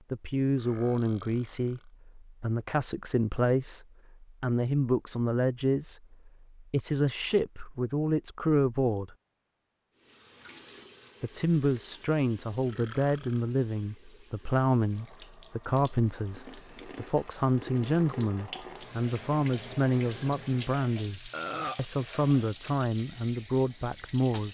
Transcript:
The pews are worn and greasy, and the cassocks in place, and the hymn books on the ledges. It is a ship with all its crew aboard. The timbers strain to hold the dead and the living, the ploughmen, the carpenters, the fox-hunting gentlemen, and the farmers smelling of mutton brandy, set asunder time and the broad-backed moors.